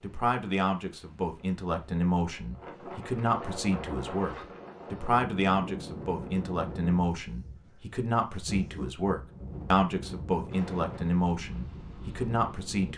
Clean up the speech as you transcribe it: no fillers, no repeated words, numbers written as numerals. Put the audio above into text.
Deprived of the objects of both intellect and emotion, he could not proceed to his work. Deprived of the objects of both intellect and emotion, he could not proceed to his work. Objects of both intellect and emotion, he could not proceed to